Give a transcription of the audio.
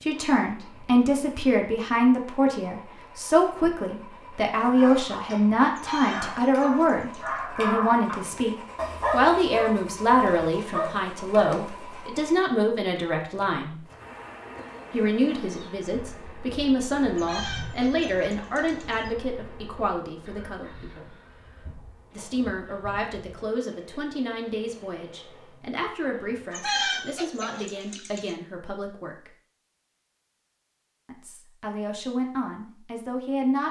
She turned and disappeared behind the portiere so quickly that Alyosha had not time to utter a word, though he wanted to speak. While the air moves laterally from high to low, it does not move in a direct line. He renewed his visits, became a son-in-law, and later an ardent advocate of equality for the colored people. The steamer arrived at the close of a 29 days voyage, and after a brief rest, Mrs. Mott began again her public work. Alyosha went on, as though he had not